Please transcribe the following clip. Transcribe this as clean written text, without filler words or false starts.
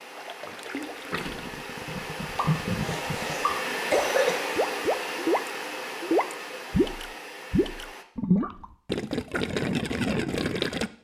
(no speech)